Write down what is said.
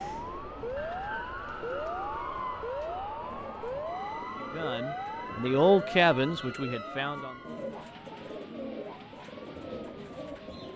Gun in the old cabins, which we had found on...